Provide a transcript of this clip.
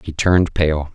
He turned pale.